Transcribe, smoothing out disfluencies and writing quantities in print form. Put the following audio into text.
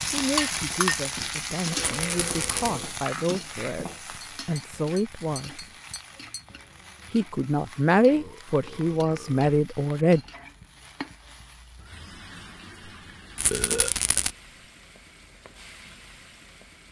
He knew Jesus eventually would be caught by those words, and so it was. He could not marry, for he was married already.